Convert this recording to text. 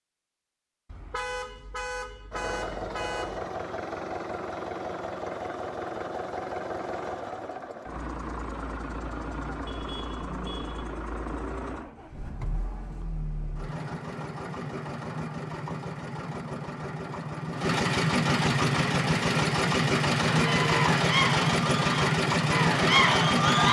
(no speech)